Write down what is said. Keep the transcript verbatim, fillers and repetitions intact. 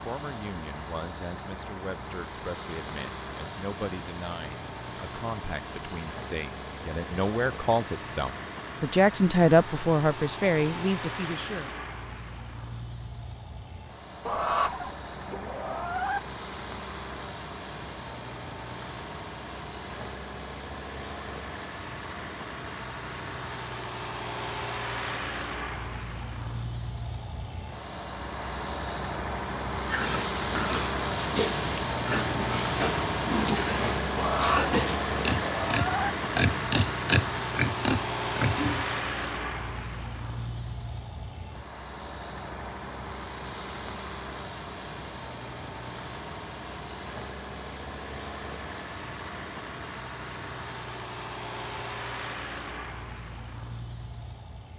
former Union was, as Mister Webster expressly admits, as nobody denies, a compact between states, yet it nowhere calls itself. With Jackson tied up before Harper's Ferry, Lee's defeat is sure.